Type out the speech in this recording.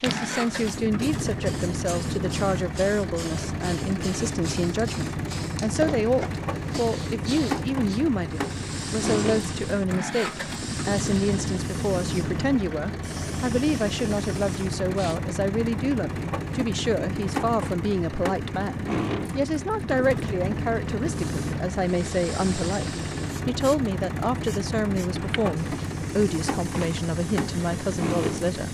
Lest the censures do indeed subject themselves to the charge of variableness and inconsistency in judgment. And so they ought, for if you, even you, my dear, were so loath to own a mistake, as in the instance before us you pretend you were, I believe I should not have loved you so well as I really do love you. To be sure, he's far from being a polite man, yet is not directly and characteristically, as I may say, unpolite. He told me that after the ceremony was performed, odious confirmation of a hint in my cousin Dolly's letter,